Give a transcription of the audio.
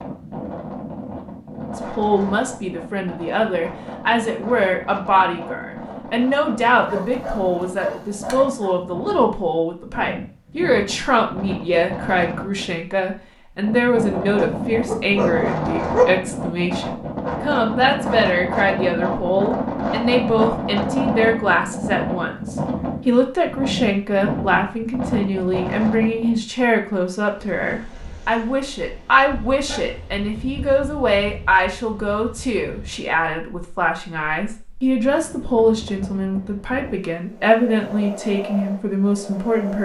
This pole must be the friend of the other, as it were, a bodyguard. And no doubt the big pole was at the disposal of the little pole with the pipe. "You're a trump, Mitya," cried Grushenka, and there was a note of fierce anger in the exclamation. "Come, that's better," cried the other pole, and they both emptied their glasses at once. He looked at Grushenka, laughing continually and bringing his chair close up to her. I wish it, and if he goes away, I shall go too," she added with flashing eyes. He addressed the Polish gentleman with the pipe again, evidently taking him for the most important person